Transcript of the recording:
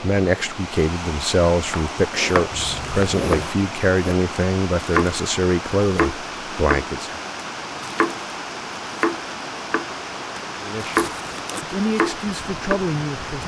Men extricated themselves from thick shirts. Presently few carried anything but their necessary clothing, blankets. Any excuse for troubling you, of course.